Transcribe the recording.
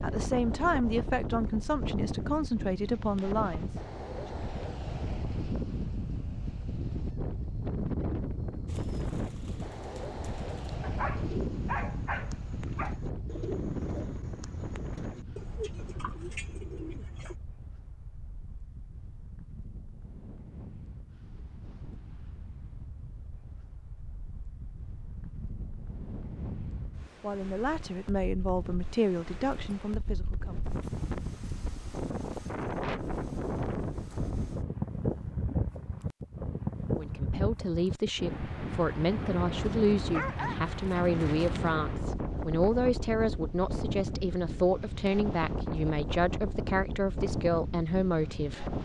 At the same time, the effect on consumption is to concentrate it upon the lines. While in the latter it may involve a material deduction from the physical company. When compelled to leave the ship, for it meant that I should lose you and have to marry Louis of France. When all those terrors would not suggest even a thought of turning back, you may judge of the character of this girl and her motive.